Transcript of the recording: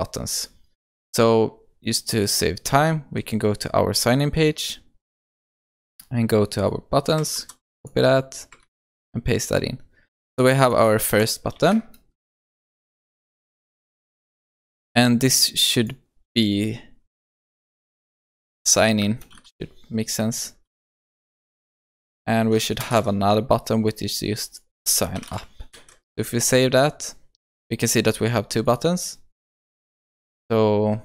buttons. So just to save time, we can go to our sign-in page and go to our buttons, copy that and paste that in. So we have our first button, and this should be sign in, should make sense. And we should have another button which is just sign up. If we save that, we can see that we have two buttons. So